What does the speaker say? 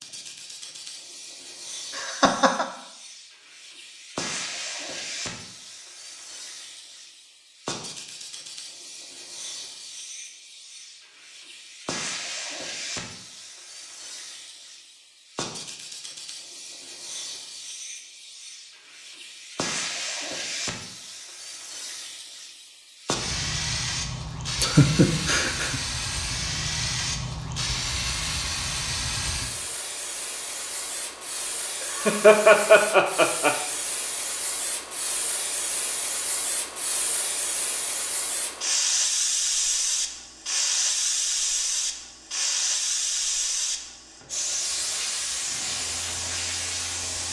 (no speech)